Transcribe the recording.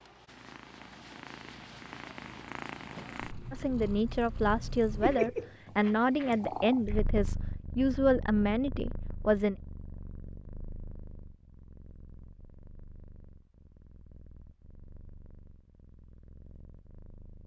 Discussing the nature of last year's weather and nodding at the end with his usual amenity was an